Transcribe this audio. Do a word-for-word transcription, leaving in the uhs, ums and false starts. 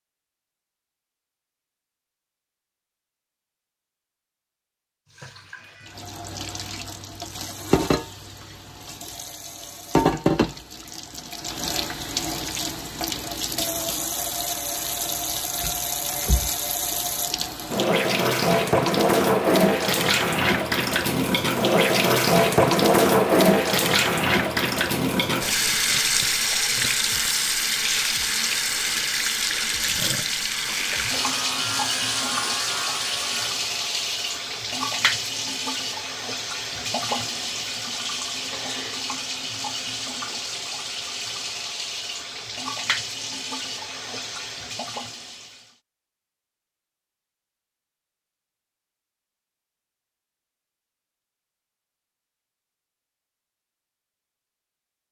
(no speech)